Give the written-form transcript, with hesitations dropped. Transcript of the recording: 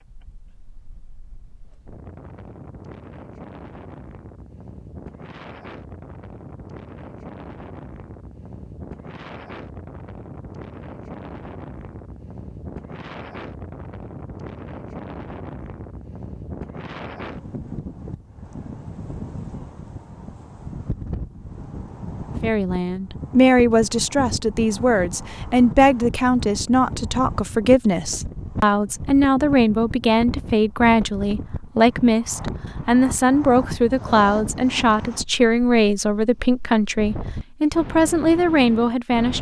Fairyland. Mary was distressed at these words, and begged the Countess not to talk of forgiveness. Clouds, and now the rainbow began to fade gradually, like mist, and the sun broke through the clouds and shot its cheering rays over the pink country, until presently the rainbow had vanished